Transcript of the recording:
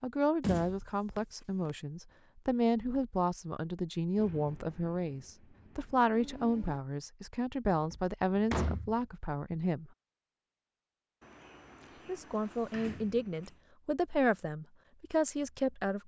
A girl regards with complex emotions the man who has blossomed under the genial warmth of her rays. The flattery to own powers is counterbalanced by the evidence of lack of power in him. He is scornful and indignant with the pair of them, because he is kept out of